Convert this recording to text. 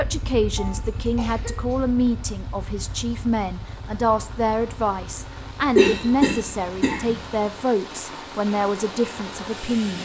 On such occasions the king had to call a meeting of his chief men and ask their advice, and if necessary take their votes when there was a difference of opinion.